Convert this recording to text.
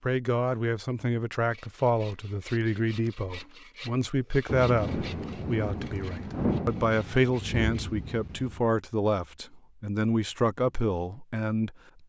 Pray God we have something of a track to follow to the 3 Degree Depot. Once we pick that up, we ought to be right. But by a fatal chance we kept too far to the left, and then we struck uphill, and